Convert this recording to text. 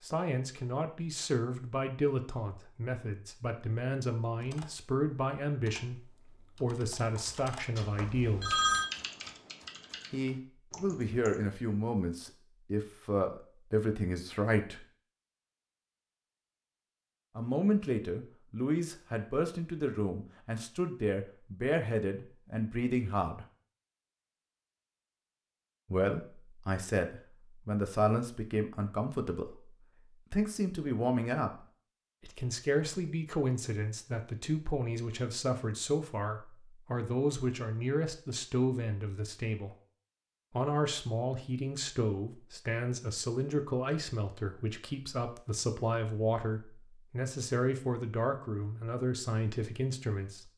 Science cannot be served by dilettante methods, but demands a mind spurred by ambition or the satisfaction of ideals. He will be here in a few moments if everything is right. A moment later, Louise had burst into the room and stood there bareheaded and breathing hard. "Well," I said, when the silence became uncomfortable. "Things seem to be warming up." It can scarcely be coincidence that the two ponies which have suffered so far are those which are nearest the stove end of the stable. On our small heating stove stands a cylindrical ice melter which keeps up the supply of water necessary for the dark room and other scientific instruments.